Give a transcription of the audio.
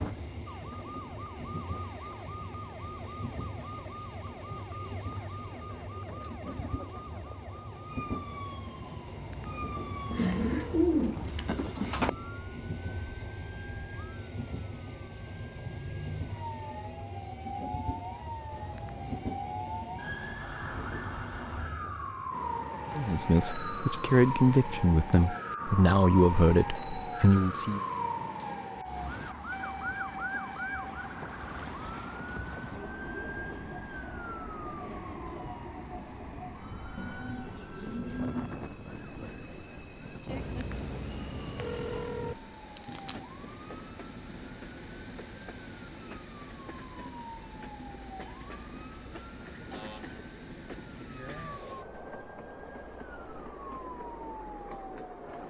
Business which carried conviction with them. But now you have heard it, and you will see.